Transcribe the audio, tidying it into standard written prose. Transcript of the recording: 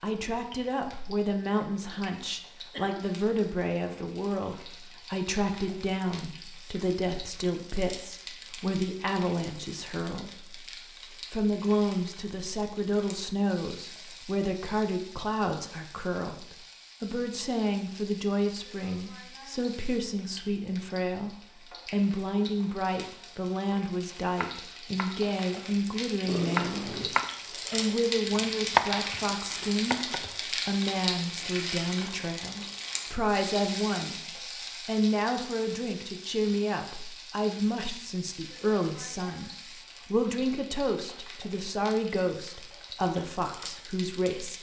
I tracked it up where the mountains hunch like the vertebrae of the world. I tracked it down to the death-stilled pits where the avalanches hurl. From the gloams to the sacerdotal snows where the carded clouds are curled. A bird sang for the joy of spring, so piercing, sweet, and frail, and blinding bright the land was dight in gay and glittering mail. And with a wondrous black fox skin, a man slid down the trail. Prize I've won, and now for a drink to cheer me up. I've mushed since the early sun. We'll drink a toast to the sorry ghost of the fox whose race